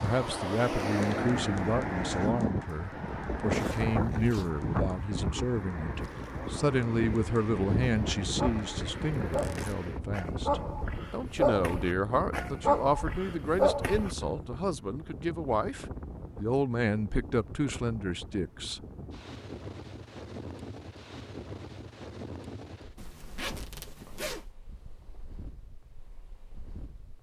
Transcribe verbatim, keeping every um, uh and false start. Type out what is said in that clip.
Perhaps the rapidly increasing darkness alarmed her, for she came nearer without his observing her. Suddenly, with her little hand, she seized his finger and held it fast. Don't you know, dear heart, that you offered me the greatest insult a husband could give a wife? The old man picked up two slender sticks.